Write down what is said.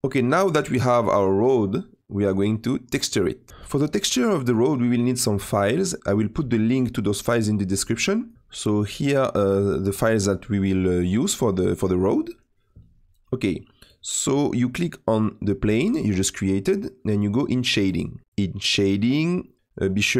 Okay, now that we have our road, we are going to texture it. For the texture of the road, we will need some files. I will put the link to those files in the description. So here the files that we will use for the road. Okay, so you click on the plane you just created, then you go in shading. In shading, be sure